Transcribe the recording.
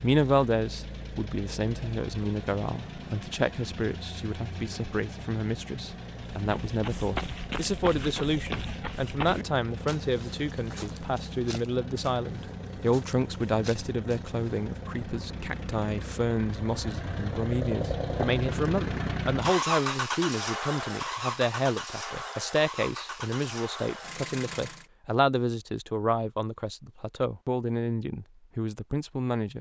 Mina Valdez would be the same to her as Mina Garral, and to check her spirits she would have to be separated from her mistress, and that was never thought of. This afforded the solution, and from that time the frontier of the two countries passed through the middle of this island. The old trunks were divested of their clothing of creepers, cacti, ferns, mosses, and bromelias. Remain here for a month, and the whole tribe of Vicuñas would come to me to have their hair looked after. A staircase, in a miserable state, cut in the cliff, allowed the visitors to arrive on the crest of the plateau, called in an Indian, who was the principal manager